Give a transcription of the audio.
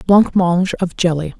blancmange of jelly.